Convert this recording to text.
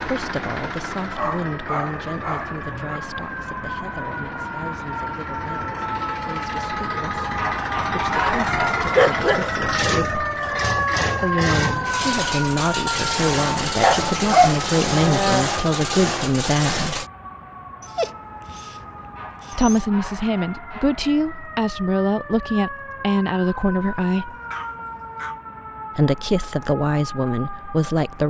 First of all, the soft wind blowing gently through the dry stalks of the heather and its thousands of little bells raised a sweet rustle, which the Princess took for the kisses that Rupert, for you know she had been naughty for so long that she could not in a great many things tell the good from the bad. Thomas and Mrs. Hammond, good to you? Asked Marilla, looking at Anne out of the corner of her eye. And the kiss of the wise woman was like the